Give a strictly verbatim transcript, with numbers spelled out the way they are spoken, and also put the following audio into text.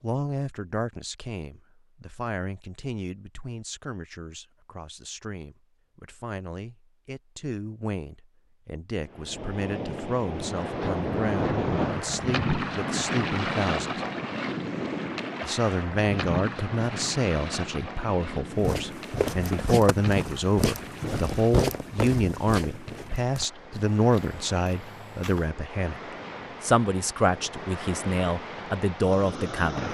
Long after darkness came, the firing continued between skirmishers across the stream, but finally it too waned, and Dick was permitted to throw himself upon the ground and sleep with the sleeping thousands. The Southern vanguard could not assail such a powerful force, and before the night was over, the whole Union army passed to the northern side of the Rappahannock. Somebody scratched with his nail at the door of the cabin.